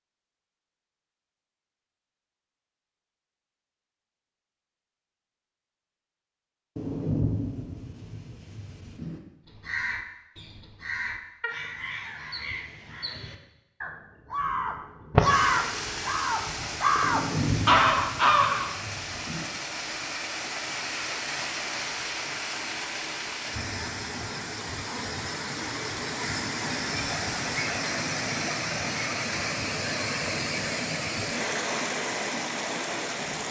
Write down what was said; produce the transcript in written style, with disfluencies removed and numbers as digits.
(no speech)